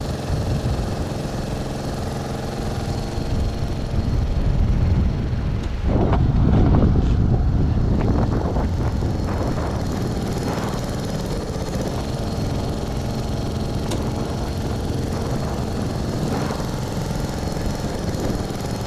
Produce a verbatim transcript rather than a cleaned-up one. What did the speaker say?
(no speech)